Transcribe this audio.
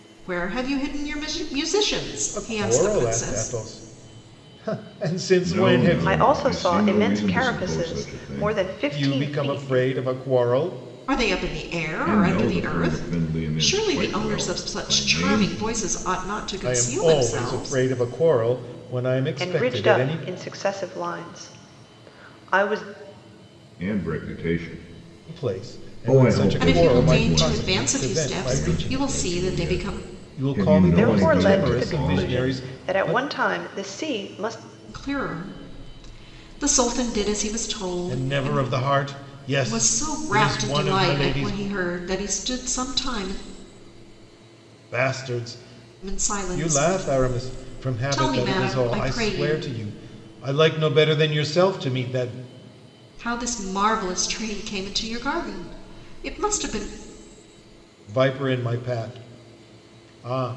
Where have you hidden your musicians? He asked the princess. And since when have you... I also saw immense carapaces, more than 15 feet. You become afraid of a quarrel? Are they up in the air or under the earth? Surely the owners of such charming voices ought not to conceal themselves. I am always afraid of a quarrel when I am expected at any... And ridged up in successive lines. I was... And reputation. Place. And if you will deign to advance a few steps, you will see that they become... You will call me therefore led to the conclusion that at one time the sea must... Clearer. The Sultan did as he was told. And never of the heart. Yes. Was so wrapped in delight at what he heard that he stood some time. Bastards. In silence. You laugh, Aramis, from habit. Tell me, madam, I swear to you, I like no better than yourself to meet that... How this marvelous tree came into your garden. It must have been... Viper in my path. Ah,